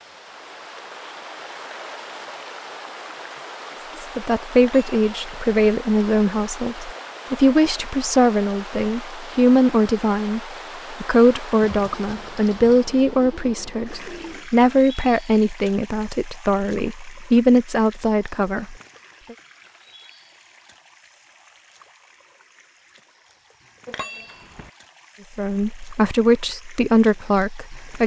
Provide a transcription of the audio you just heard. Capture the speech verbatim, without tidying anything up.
But that favourite age prevailed in his own household. If you wish to preserve an old thing, human or divine, a code or a dogma, a nobility or a priesthood, never repair anything about it thoroughly, even its outside cover. The throne, after which the underclerk,